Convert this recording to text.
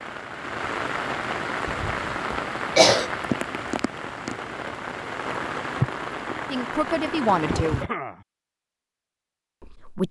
Crooked if he wanted to.